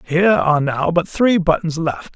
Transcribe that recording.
Here are now but 3 buttons left.